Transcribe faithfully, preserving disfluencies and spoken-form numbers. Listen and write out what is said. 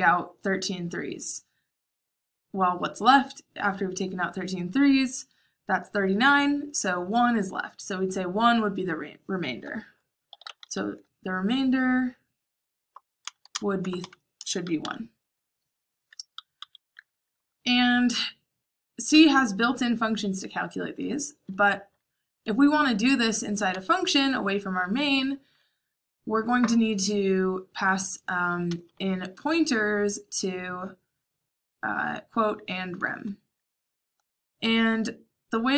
out thirteen threes. Well, what's left after we've taken out thirteen threes? That's thirty-nine, so one is left. So we'd say one would be the re remainder. So the remainder would be, should be one. And C has built-in functions to calculate these, but if we want to do this inside a function away from our main, we're going to need to pass um, in pointers to uh, quote and rem. And the way